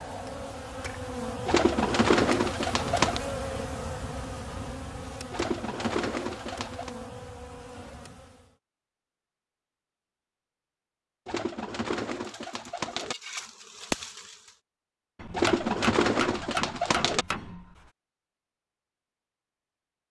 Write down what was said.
(no speech)